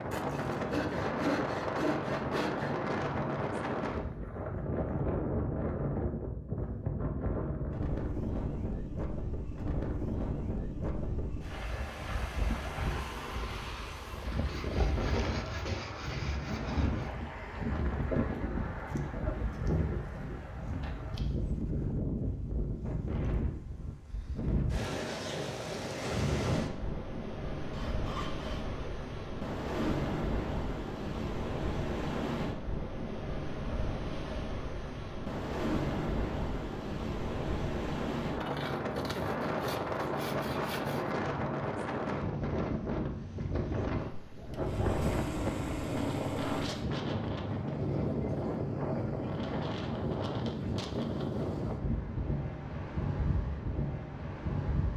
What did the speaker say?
(no speech)